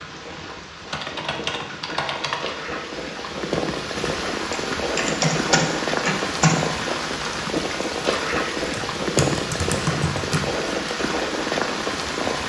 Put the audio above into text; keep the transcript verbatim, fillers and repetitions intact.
(no speech)